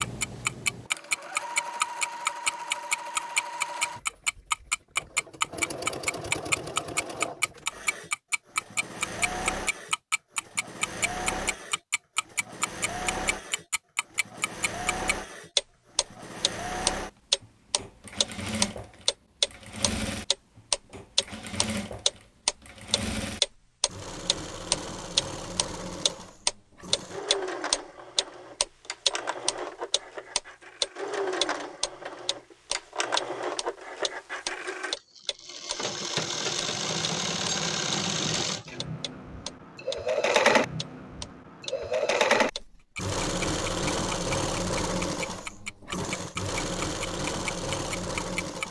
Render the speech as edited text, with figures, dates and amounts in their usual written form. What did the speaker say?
(no speech)